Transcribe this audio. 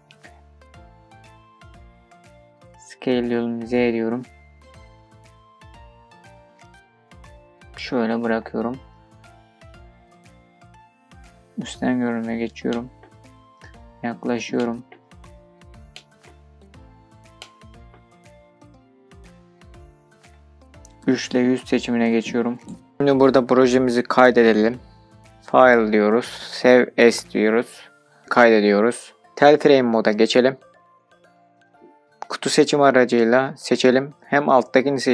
Scale'liyorum, Z diyorum. Şöyle bırakıyorum. Üstten görünüme geçiyorum. Yaklaşıyorum. Güçle 100 seçimine geçiyorum. Şimdi burada projemizi kaydedelim. File diyoruz. Save as diyoruz. Kaydediyoruz. Telframe moda geçelim. Kutu seçim aracıyla seçelim. Hem alttakini seçelim.